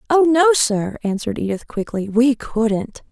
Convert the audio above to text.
"Oh, no, sir," answered Edith quickly. "We couldn't."